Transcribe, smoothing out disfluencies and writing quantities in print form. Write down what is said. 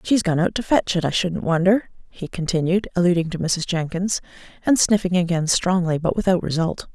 "She's gone out to fetch it, I shouldn't wonder," he continued, alluding to Mrs. Jenkins, and sniffing again strongly, but without result.